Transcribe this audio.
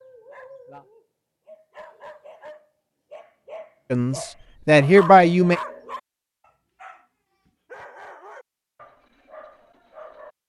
That hereby you may